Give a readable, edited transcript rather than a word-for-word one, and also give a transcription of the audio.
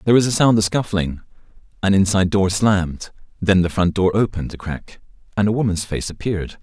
There was a sound of scuffling. An inside door slammed. Then the front door opened a crack, and a woman's face appeared.